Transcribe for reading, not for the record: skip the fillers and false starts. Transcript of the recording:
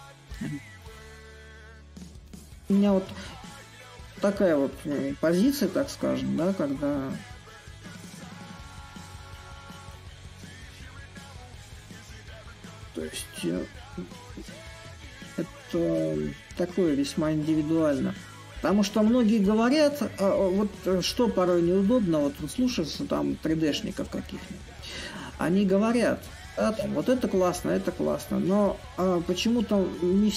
У меня вот такая вот позиция, так скажем, да, когда то есть это такое весьма индивидуально. Потому что многие говорят, вот что порой неудобно, вот слушаться там 3D-шников каких-нибудь. Они говорят, да, там, вот это классно, но почему-то не